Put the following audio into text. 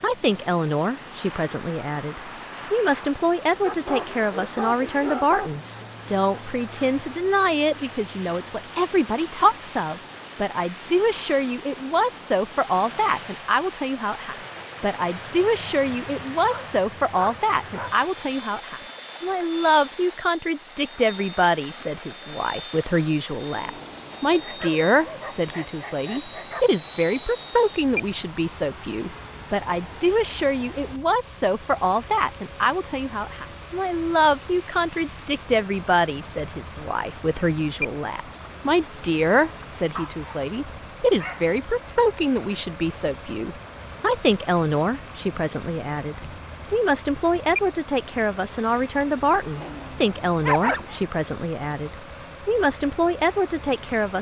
"I think, Elinor," she presently added, "we must employ Edward to take care of us in our return to Barton. Don't pretend to deny it, because you know it's what everybody talks of. But I do assure you it was so for all that, and I will tell you how it happened. "My love, you contradict everybody," said his wife, with her usual laugh. "My dear," said he to his lady, "it is very provoking that we should be so few. But I do assure you it was so for all that, and I will tell you how it happened." "My love, you contradict everybody," said his wife, with her usual laugh. "My dear," said he to his lady, "it is very provoking that we should be so few." "I think, Elinor," she presently added, "we must employ Edward to take care of us in our return to Barton."